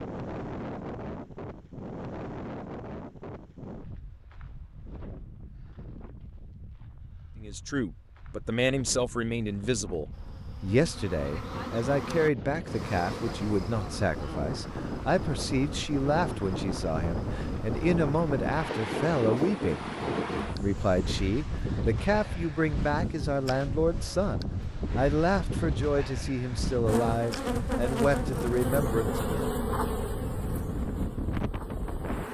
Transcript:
Is true, but the man himself remained invisible. Yesterday, as I carried back the calf which you would not sacrifice, I perceived she laughed when she saw him, and in a moment after fell a-weeping. Replied she, the calf you bring back is our landlord's son. I laughed for joy to see him still alive, and wept at the remembrance of him.